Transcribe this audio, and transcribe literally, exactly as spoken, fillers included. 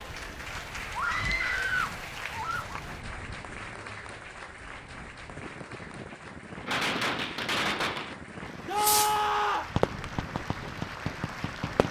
(no speech)